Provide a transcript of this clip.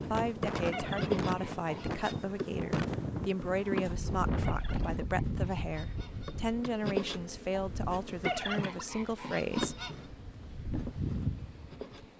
5 decades hardly modified the cut of a gaiter, the embroidery of a smock-frock, by the breadth of a hair. 10 generations failed to alter the turn of a single phrase.